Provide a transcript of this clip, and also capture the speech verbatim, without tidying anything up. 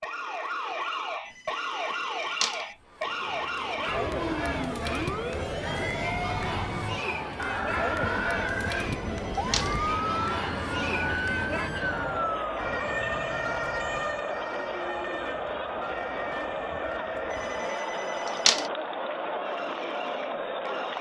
(no speech)